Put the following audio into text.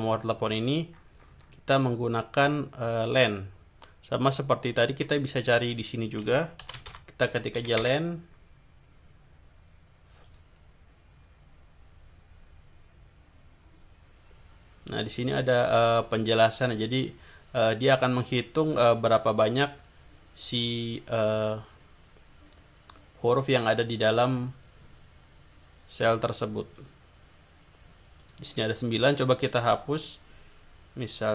membuat telepon ini kita menggunakan LAN. Sama seperti tadi, kita bisa cari di sini juga. Kita ketik aja LAN. Nah, di sini ada penjelasan. Jadi dia akan menghitung berapa banyak si huruf yang ada di dalam sel tersebut. Di sini ada 9, coba kita hapus. Misal